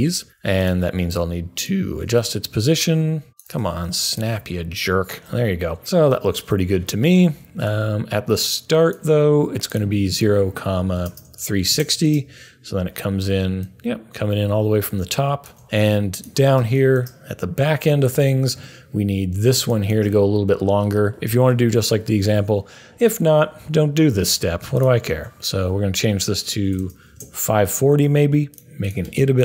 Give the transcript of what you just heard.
these, and that means I'll need to adjust its position. Come on, snap, you jerk. There you go. So that looks pretty good to me. At the start, though, it's going to be 0,360. So then it comes in, coming in all the way from the top. And down here at the back end of things, we need this one here to go a little bit longer if you want to do just like the example. If not, don't do this step. What do I care? So we're going to change this to 540 maybe, making it a bit